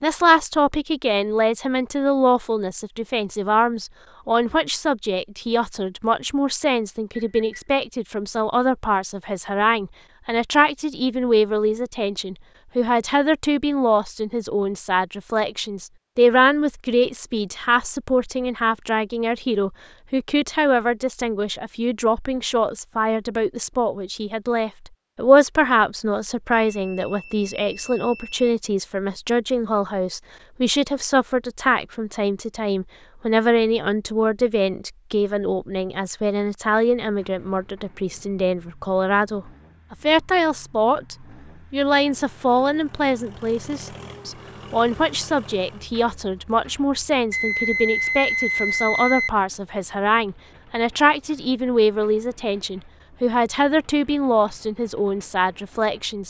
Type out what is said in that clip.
This last topic again led him into the lawfulness of defensive arms, on which subject he uttered much more sense than could have been expected from some other parts of his harangue, and attracted even Waverley's attention, who had hitherto been lost in his own sad reflections. They ran with great speed, half supporting and half dragging our hero, who could however distinguish a few dropping shots fired about the spot which he had left. It was perhaps not surprising that with these excellent opportunities for misjudging Hull House, we should have suffered attack from time to time, whenever any untoward event gave an opening, as when an Italian immigrant murdered a priest in Denver, Colorado. A fertile spot? Your lines have fallen in pleasant places. On which subject he uttered much more sense than could have been expected from some other parts of his harangue, and attracted even Waverley's attention, who had hitherto been lost in his own sad reflections.